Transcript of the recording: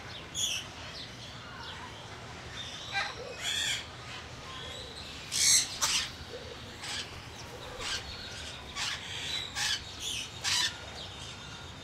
(no speech)